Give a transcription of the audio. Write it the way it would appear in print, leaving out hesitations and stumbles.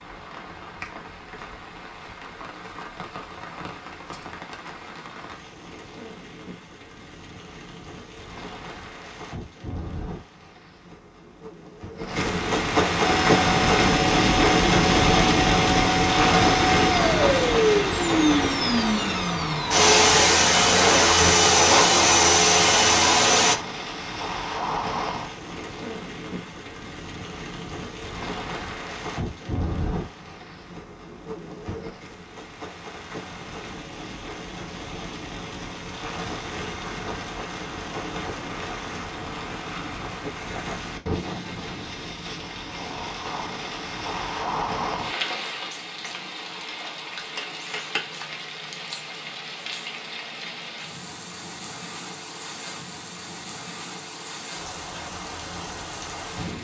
(no speech)